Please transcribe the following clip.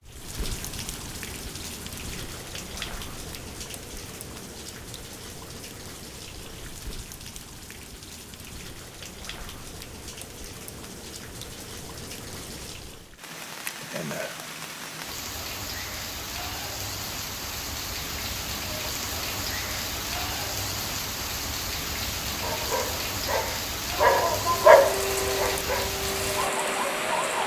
(no speech)